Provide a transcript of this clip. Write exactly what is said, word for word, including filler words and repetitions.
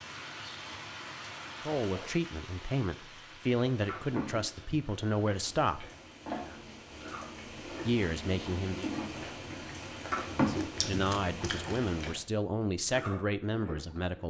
Control of treatment and payment, feeling that it couldn't trust the people to know where to stop. Years making him denied because women were still only second-rate members of medical